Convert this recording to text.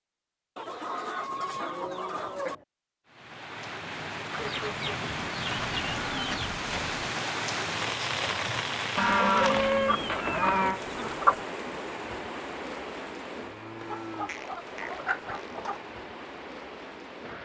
(no speech)